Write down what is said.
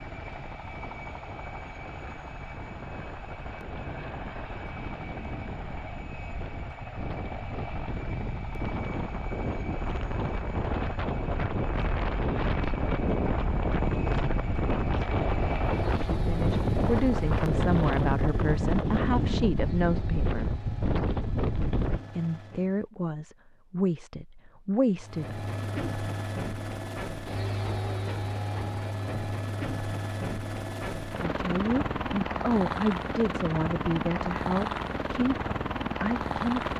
Producing from somewhere about her person a half sheet of notepaper. And there it was, wasted. I tell you, and oh, I did so want to be there to help. I can't